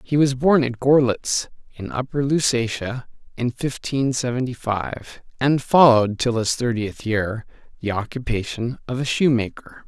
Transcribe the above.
He was born at Gorlitz in Upper Lusatia in 1575, and followed till his 30th year the occupation of a shoemaker.